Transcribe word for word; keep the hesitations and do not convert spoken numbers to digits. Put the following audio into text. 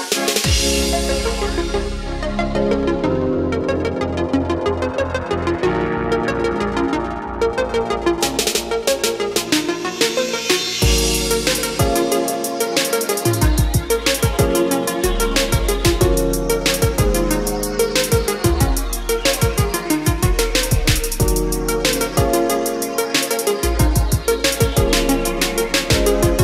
(no speech)